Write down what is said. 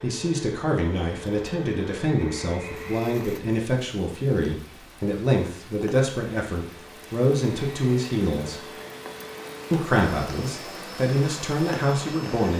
He seized a carving knife and attempted to defend himself with blind but ineffectual fury, and at length, with a desperate effort, rose and took to his heels. "Crabbapples, that you must turn the house you were born